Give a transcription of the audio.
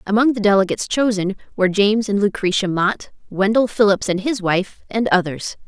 Among the delegates chosen were James and Lucretia Mott, Wendell Phillips and his wife, and others.